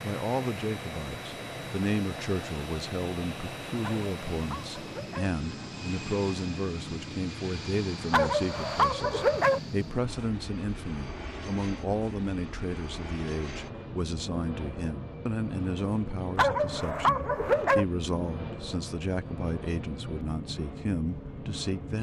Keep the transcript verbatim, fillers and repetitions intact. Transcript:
By all the Jacobites, the name of Churchill was held in peculiar abhorrence, and, in the prose and verse which came forth daily from their secret places, a precedence in infamy among all the many traitors of the age was assigned to him. And in his own powers of deception, he resolved, since the Jacobite agents would not seek him, to seek them.